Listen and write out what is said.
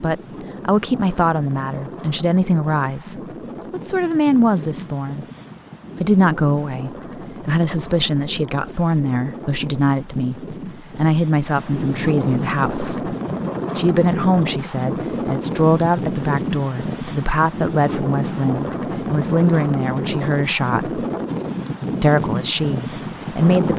but I would keep my thought on the matter, and should anything arise. What sort of a man was this Thorn? I did not go away. I had a suspicion that she had got Thorn there, though she denied it to me, and I hid myself in some trees near the house. She had been at home, she said, and had strolled out at the back door to the path that led from West Lynne, and was lingering there when she heard a shot. Hysterical as she, and made the